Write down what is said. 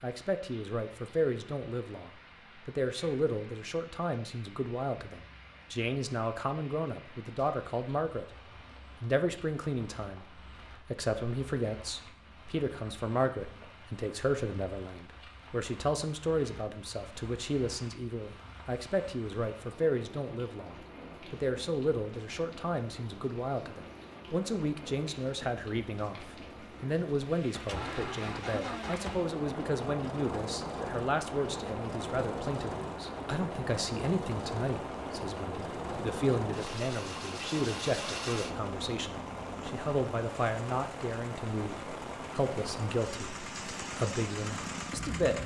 I expect he is right, for fairies don't live long. But they are so little that a short time seems a good while to them. Jane is now a common grown-up, with a daughter called Margaret. And every spring cleaning time, except when he forgets, Peter comes for Margaret and takes her to the Neverland, where she tells him stories about himself, to which he listens eagerly. I expect he was right, for fairies don't live long. But they are so little that a short time seems a good while to them. Once a week, Jane's nurse had her evening off. And then it was Wendy's part to put Jane to bed. I suppose it was because Wendy knew this, that her last words to him were these rather plaintive ones. I don't think I see anything tonight, says Wendy, with a feeling that if Nana were here, she would object to further conversation. She huddled by the fire, not daring to move, helpless and guilty. A big one. Just a bit,